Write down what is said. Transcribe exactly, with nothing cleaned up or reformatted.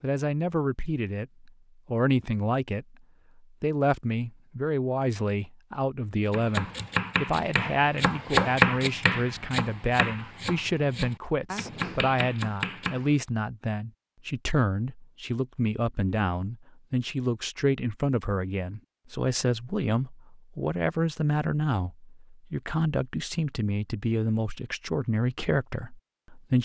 but as I never repeated it, or anything like it, they left me, very wisely, out of the eleven. If I had had an equal admiration for his kind of batting, we should have been quits, but I had not, at least not then. She turned, she looked me up and down, then she looked straight in front of her again. So I says, "William, whatever is the matter now? Your conduct do seem to me to be of the most extraordinary character."